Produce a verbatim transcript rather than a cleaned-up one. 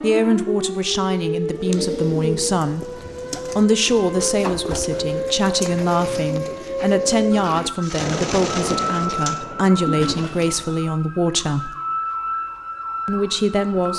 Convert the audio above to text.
The air and water were shining in the beams of the morning sun. On the shore the sailors were sitting, chatting and laughing, and at ten yards from them the boat was at anchor, undulating gracefully on the water, in which he then was.